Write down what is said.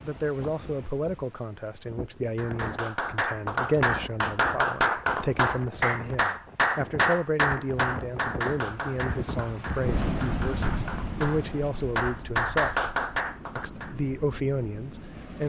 that there was also a poetical contest in which the Ionians went to contend, again as shown by the following, taken from the same hymn. After celebrating the Delian dance of the women, he ends his song of praise with these verses, in which he also alludes to himself. Next, the Ophionians,